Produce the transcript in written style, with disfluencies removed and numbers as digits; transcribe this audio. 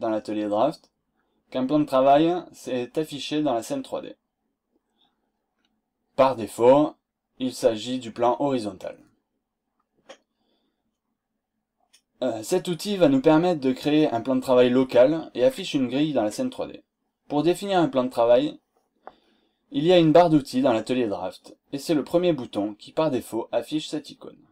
dans l'atelier Draft qu'un plan de travail s'est affiché dans la scène 3D. Par défaut, il s'agit du plan horizontal. Cet outil va nous permettre de créer un plan de travail local et affiche une grille dans la scène 3D. Pour définir un plan de travail, il y a une barre d'outils dans l'atelier Draft, et c'est le premier bouton qui par défaut affiche cette icône.